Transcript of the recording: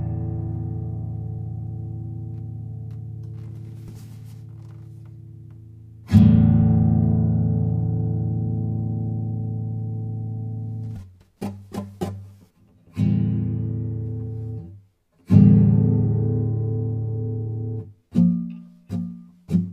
(no speech)